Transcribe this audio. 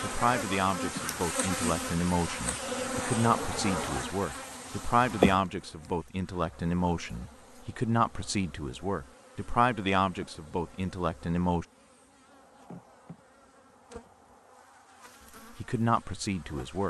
Deprived of the objects of both intellect and emotion, he could not proceed to his work. Deprived of the objects of both intellect and emotion, he could not proceed to his work. Deprived of the objects of both intellect and emotion, he could not proceed to his work.